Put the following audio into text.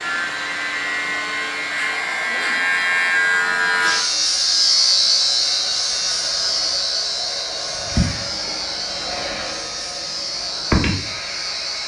(no speech)